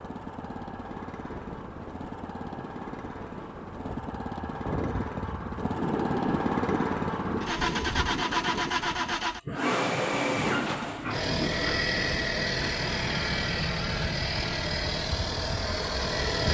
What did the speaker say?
(no speech)